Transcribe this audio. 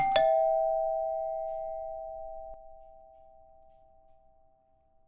(no speech)